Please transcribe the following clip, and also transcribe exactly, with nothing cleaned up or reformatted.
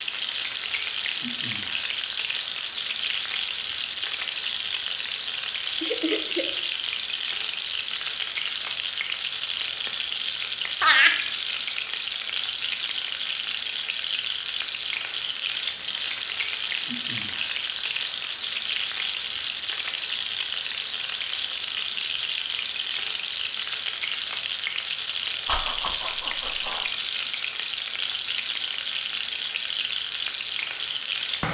(no speech)